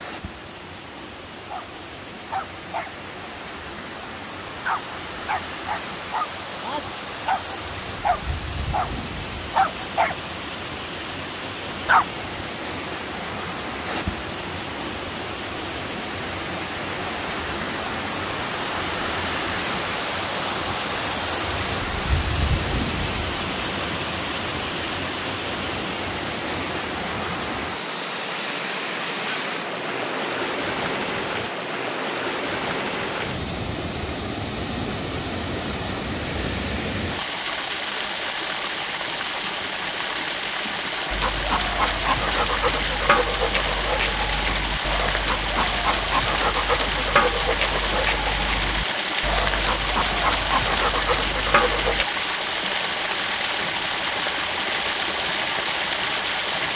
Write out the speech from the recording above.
(no speech)